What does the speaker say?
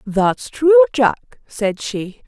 "That's true, Jack," said she.